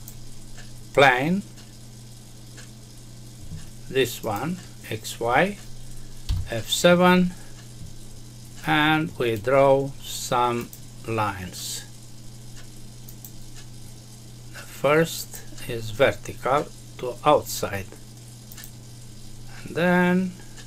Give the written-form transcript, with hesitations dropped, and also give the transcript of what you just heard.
plane, this one XY, F7, and we draw some lines. The first is vertical to outside, and then